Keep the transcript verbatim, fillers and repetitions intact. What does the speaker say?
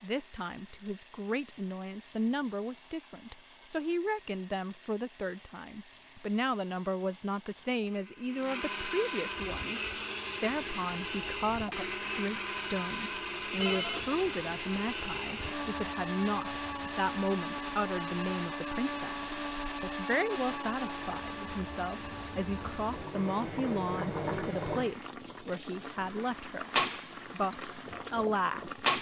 This time, to his great annoyance, the number was different, so he reckoned them for the third time, but now the number was not the same as either of the previous ones. Thereupon he caught up a great stone, and would have hurled it at the magpie, if it had not at that moment uttered the name of the princess. He felt very well satisfied with himself as he crossed the mossy lawn to the place where he had left her. But, alas!